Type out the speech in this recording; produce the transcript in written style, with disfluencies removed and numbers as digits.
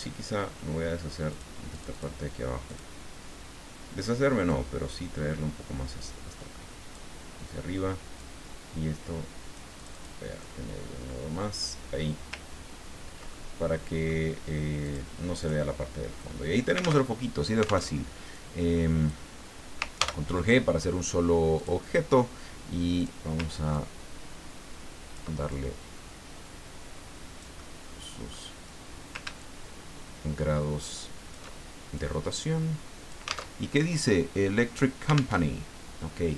Sí, quizá me voy a deshacer de esta parte de aquí abajo. Deshacerme no, pero sí traerlo un poco más hasta acá, hacia arriba. Y esto voy a tener de nuevo más ahí, para que no se vea la parte del fondo. Y ahí tenemos el foquito, así de fácil. Control G para hacer un solo objeto. Y vamos a darle sus grados de rotación. ¿Y qué dice? Electric Company. Ok,